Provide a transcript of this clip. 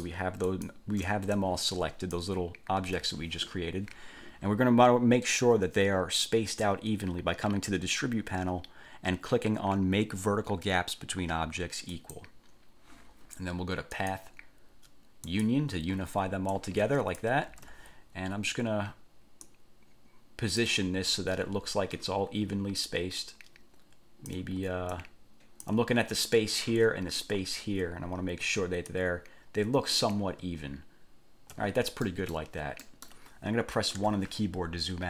We have them all selected, those little objects that we just created. And we're going to make sure that they are spaced out evenly by coming to the Distribute panel and clicking on Make Vertical Gaps Between Objects Equal. And then we'll go to Path Union to unify them all together like that. And I'm just going to position this so that it looks like it's all evenly spaced. Maybe I'm looking at the space here and the space here, and I want to make sure that they look somewhat even. All right, that's pretty good like that. I'm going to press 1 on the keyboard to zoom out.